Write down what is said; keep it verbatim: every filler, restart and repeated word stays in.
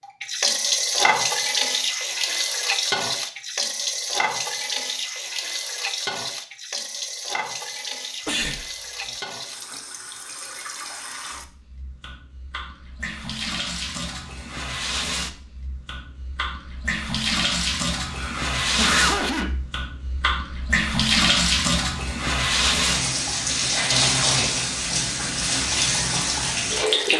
(no speech)